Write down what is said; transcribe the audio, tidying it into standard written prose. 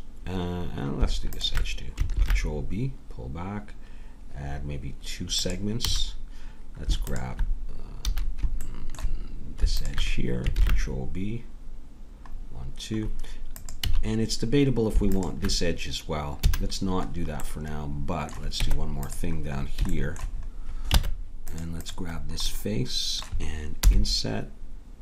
And let's do this edge too. Control B, pull back, add maybe 2 segments. Let's grab this edge here, Control B, 1, 2. And it's debatable if we want this edge as well. Let's not do that for now, but let's do one more thing down here. And let's grab this face and inset